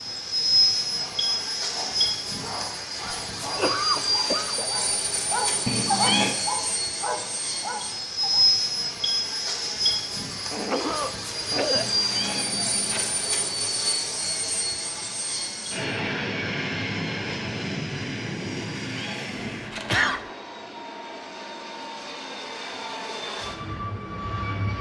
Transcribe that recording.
(no speech)